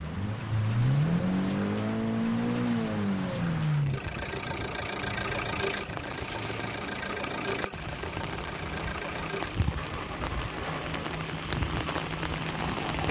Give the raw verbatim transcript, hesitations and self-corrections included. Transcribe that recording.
(no speech)